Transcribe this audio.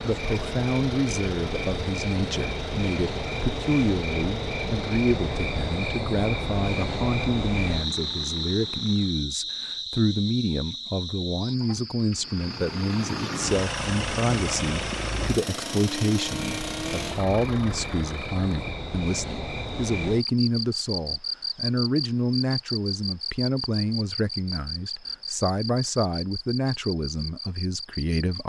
The profound reserve of his nature made it peculiarly agreeable to him to gratify the haunting demands of his lyric muse through the medium of the one musical instrument that lends itself in privacy to the exploitation of all the mysteries of harmony and listening. His awakening of the soul and original naturalism of piano playing was recognized side by side with the naturalism of his creative